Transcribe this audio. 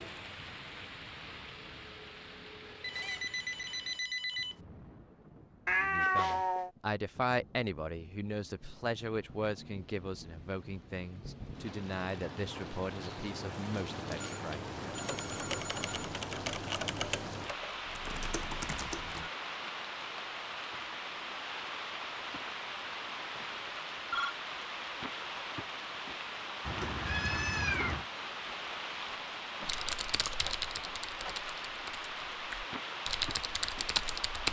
I defy anybody who knows the pleasure which words can give us in evoking things to deny that this report is a piece of most effective writing.